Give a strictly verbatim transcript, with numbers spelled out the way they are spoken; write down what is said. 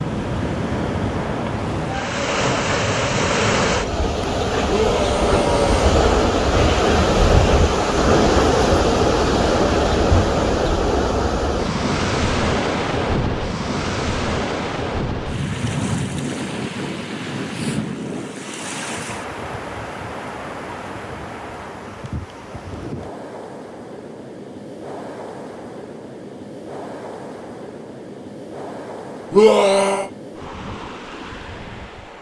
Whoa!